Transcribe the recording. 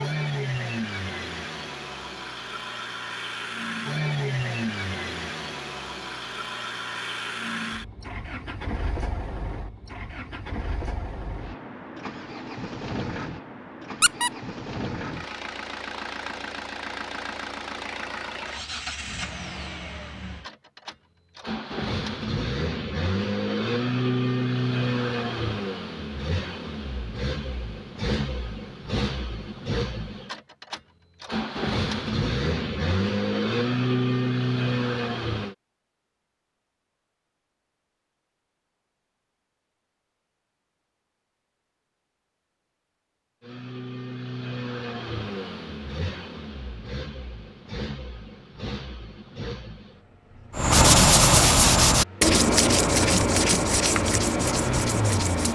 (no speech)